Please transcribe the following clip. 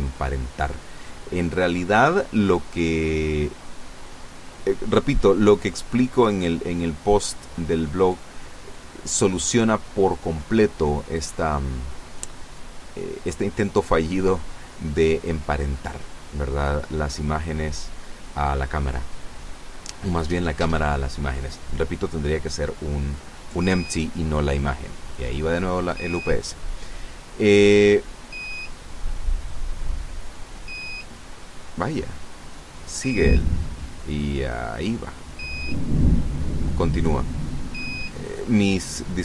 emparentar. En realidad lo que repito, lo que explico en el post del blog soluciona por completo este intento fallido de emparentar, ¿verdad?, las imágenes a la cámara, o más bien la cámara a las imágenes. Repito, tendría que ser un empty y no la imagen, y ahí va de nuevo el UPS. Vaya, sigue él y ahí va, continúa. Mis